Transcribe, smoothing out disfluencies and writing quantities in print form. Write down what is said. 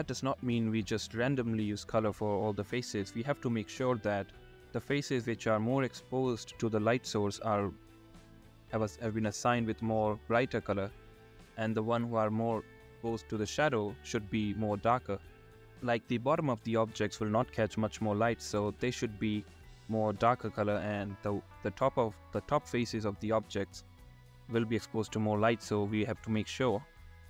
That does not mean we just randomly use color for all the faces. We have to make sure that the faces which are more exposed to the light source have been assigned with more brighter color, and the one who are more exposed to the shadow should be more darker. Like the bottom of the objects will not catch much more light, so they should be more darker color, and the top faces of the objects will be exposed to more light, so we have to make sure